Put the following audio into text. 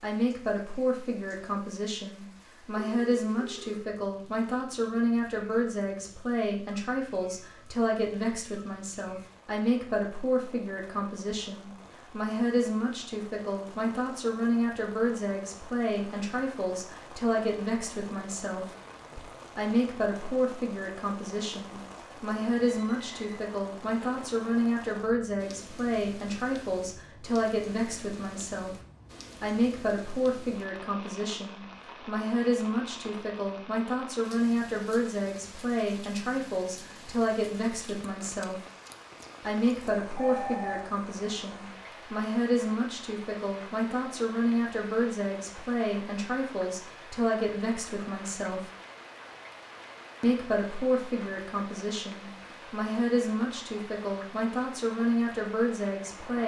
I make but a poor figure at composition. My head is much too fickle. My thoughts are running after birds' eggs, play, and trifles, till I get vexed with myself. I make but a poor figure at composition. My head is much too fickle. My thoughts are running after birds' eggs, play, and trifles, till I get vexed with myself. I make but a poor figure at composition. My head is much too fickle. My thoughts are running after birds' eggs, play, and trifles, till I get vexed with myself. I make but a poor figure at composition. My head is much too fickle. My thoughts are running after birds' eggs, play, and trifles, till I get vexed with myself. I make but a poor figure at composition. My head is much too fickle. My thoughts are running after birds' eggs, play, and trifles, till I get vexed with myself. Make but a poor figure at composition. My head is much too fickle. My thoughts are running after birds' eggs, play,